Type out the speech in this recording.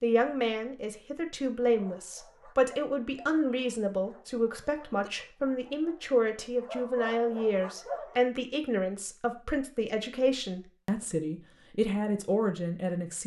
The young man is hitherto blameless, but it would be unreasonable to expect much from the immaturity of juvenile years and the ignorance of princely education. That city, it had its origin at an